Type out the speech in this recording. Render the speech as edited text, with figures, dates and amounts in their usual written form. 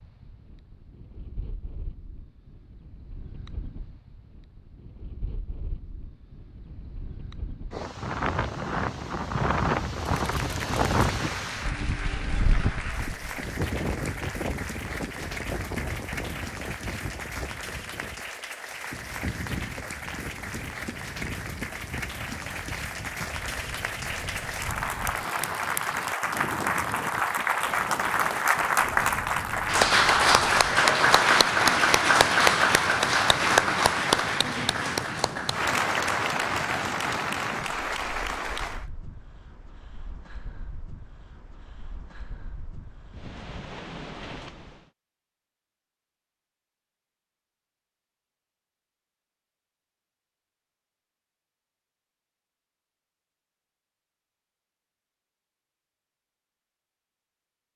(no speech)